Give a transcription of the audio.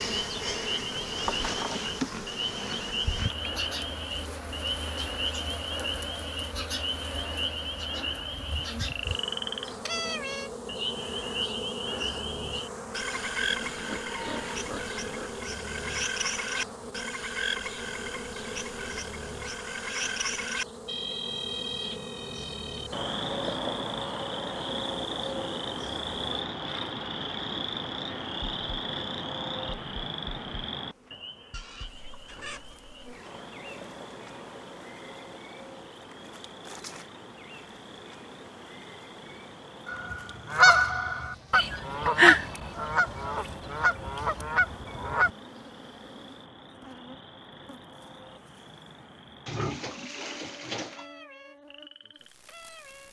(no speech)